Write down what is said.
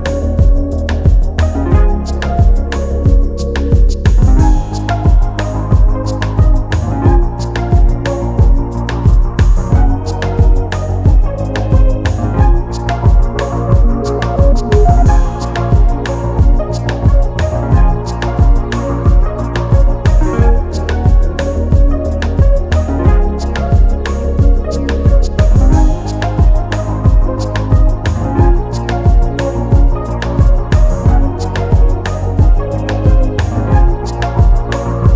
(no speech)